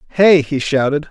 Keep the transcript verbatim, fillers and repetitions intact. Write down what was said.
"Hey!" he shouted.